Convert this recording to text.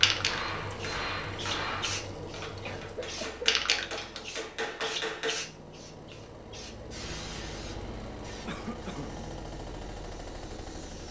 (no speech)